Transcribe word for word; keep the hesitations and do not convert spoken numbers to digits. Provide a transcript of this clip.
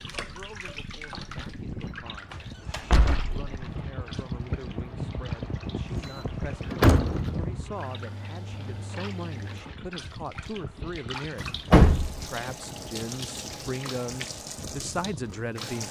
Saw that had she been so minded, she could have caught two or three of the nearest. Traps, gins, spring guns, besides a dread of being